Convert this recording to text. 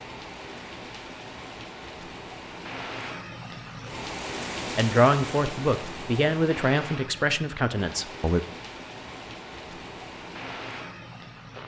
And drawing forth the book, began with a triumphant expression of countenance.